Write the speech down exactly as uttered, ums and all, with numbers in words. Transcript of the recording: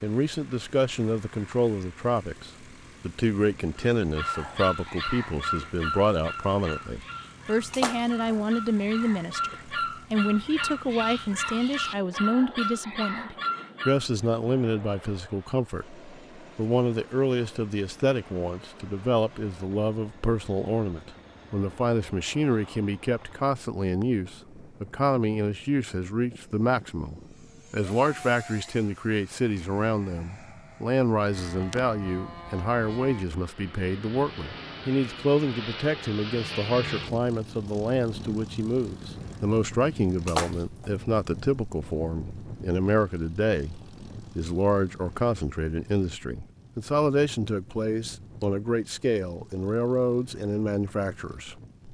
In recent discussion of the control of the tropics, the too great contentedness of tropical peoples has been brought out prominently. First they had it I wanted to marry the minister, and when he took a wife in Standish, I was known to be disappointed. Dress is not limited by physical comfort, for one of the earliest of the aesthetic wants to develop is the love of personal ornament. When the finest machinery can be kept constantly in use, economy in its use has reached the maximum. As large factories tend to create cities around them, land rises in value and higher wages must be paid to workmen. He needs clothing to protect him against the harsher climates of the lands to which he moves. The most striking development, if not the typical form, in America today is large or concentrated industry. Consolidation took place on a great scale in railroads and in manufacturers.